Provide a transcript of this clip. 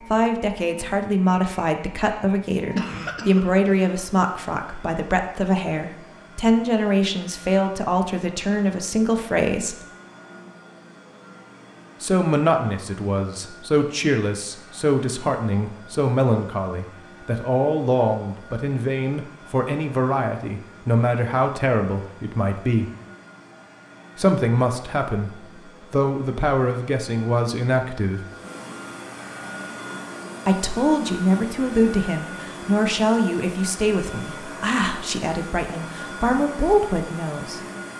5 decades hardly modified the cut of a gaiter, the embroidery of a smock frock by the breadth of a hair. 10 generations failed to alter the turn of a single phrase. So monotonous it was, so cheerless, so disheartening, so melancholy, that all longed, but in vain, for any variety, no matter how terrible it might be. Something must happen, though the power of guessing was inactive. I told you never to allude to him, nor shall you if you stay with me. Ah, she added, brightening, Farmer Boldwood knows.